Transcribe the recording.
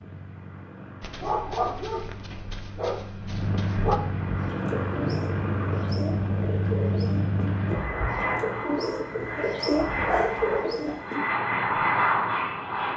(no speech)